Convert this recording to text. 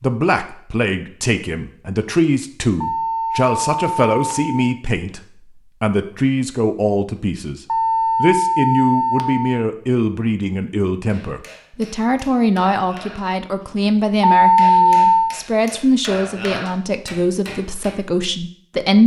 The black plague take him, and the trees too. Shall such a fellow see me paint? And the trees go all to pieces. This in you would be mere ill-breeding and ill-temper. The territory now occupied or claimed by the American Union spreads from the shores of the Atlantic to those of the Pacific Ocean. The